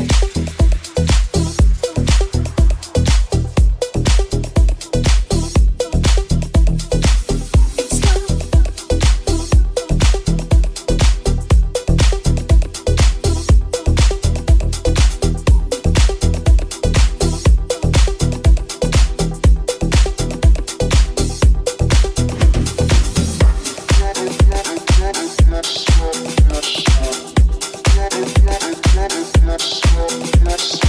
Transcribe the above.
(no speech)